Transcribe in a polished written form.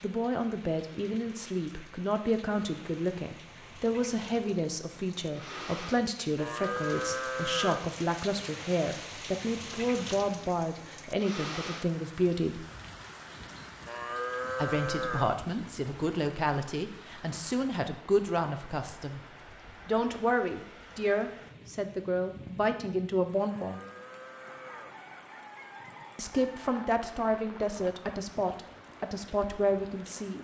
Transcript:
The boy on the bed, even in sleep, could not be accounted good-looking. There was a heaviness of feature, a plentitude of freckles, a shock of lacklustre hair, that made poor Bob Bart anything but a thing of beauty. I rented apartments in a good locality and soon had a good run of custom. "Don't worry, dear," said the girl, biting into a bonbon. "Escape from that starving desert at a spot where we can see